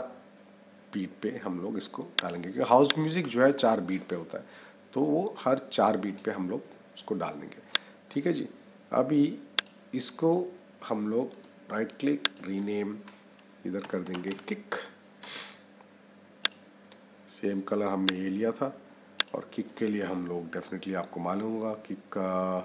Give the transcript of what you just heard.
Beat पे हम लोग इसको डालेंगे, क्योंकि हाउस म्यूज़िक जो है 4 बीट पे होता है, तो वो हर 4 बीट पे हम लोग उसको डाल देंगे। ठीक है जी। अभी इसको हम लोग राइट क्लिक, रीनेम, इधर कर देंगे किक, सेम कलर हमने ये लिया था, और किक के लिए हम लोग डेफिनेटली आपको मालूम होगा किक का